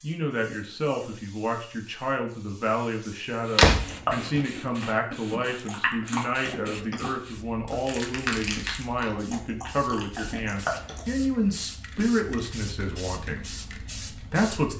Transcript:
You know that yourself if you've watched your child to the valley of the shadow and seen it come back to life and scoop night out of the earth with one all-illuminating smile that you could cover with your hand. Genuine spiritlessness is wanting. That's what's